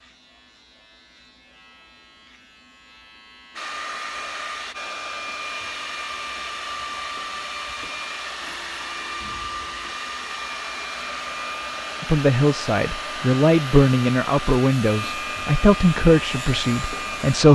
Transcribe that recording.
From the hillside, the light burning in our upper windows, I felt encouraged to proceed, and so